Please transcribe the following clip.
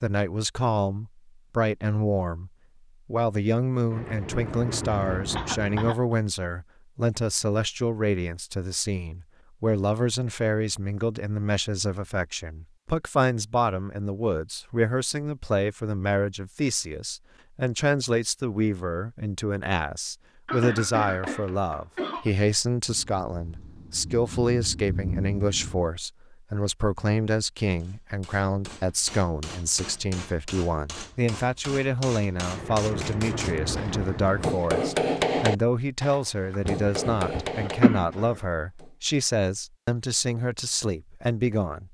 The night was calm, bright and warm, while the young moon and twinkling stars shining over Windsor lent a celestial radiance to the scene, where lovers and fairies mingled in the meshes of affection. Puck finds Bottom in the woods, rehearsing the play for the marriage of Theseus, and translates the weaver into an ass, with a desire for love. He hastened to Scotland, skillfully escaping an English force, and was proclaimed as king and crowned at Scone in 1651. The infatuated Helena follows Demetrius into the dark forest, and though he tells her that he does not and cannot love her, she says him to sing her to sleep and be gone.